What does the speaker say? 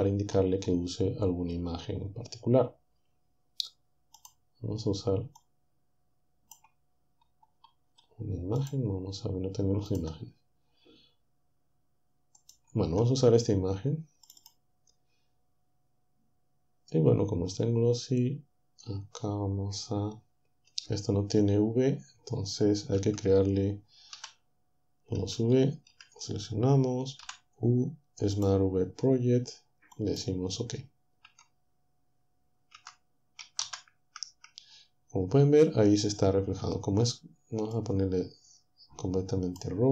para indicarle que use alguna imagen en particular. Vamos a usar una imagen, vamos a ver, no tenemos imagen. Bueno, vamos a usar esta imagen. Y bueno, como está en glossy, acá vamos a... Esto no tiene V, entonces hay que crearle unos V. Seleccionamos Smart V Project y decimos OK. Como pueden ver, ahí se está reflejando. Como es, vamos a ponerle completamente rojo.